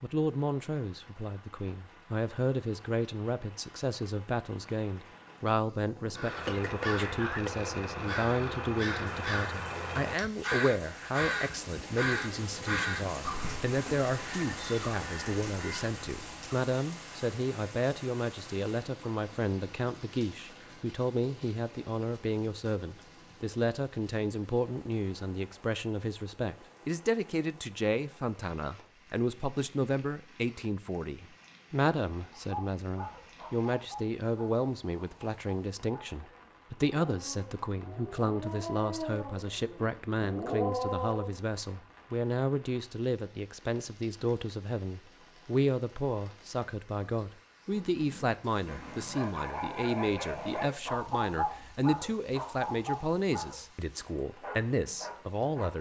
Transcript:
"But Lord Montrose," replied the Queen, "I have heard of his great and rapid successes of battles gained." Raoul bent respectfully before the two princesses, and bowing to De Winter, departed. "I am aware how excellent many of these institutions are, and that there are few so bad as the one I was sent to." "Madame," said he, "I bear to your majesty a letter from my friend the Count de Guiche, who told me he had the honor of being your servant. This letter contains important news and the expression of his respect." It is dedicated to J. Fontana, and was published November 1840. "Madame," said Mazarin, "your majesty overwhelms me with flattering distinction." "But the others," said the queen, who clung to this last hope as a shipwrecked man clings to the hull of his vessel. "We are now reduced to live at the expense of these daughters of heaven. We are the poor, succored by God." Read the E flat minor, the C minor, the A major, the F sharp minor, and the 2 A flat major polonaises at school, and this, of all others,